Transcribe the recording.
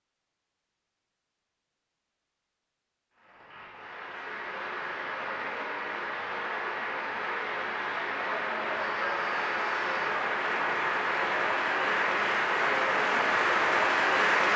(no speech)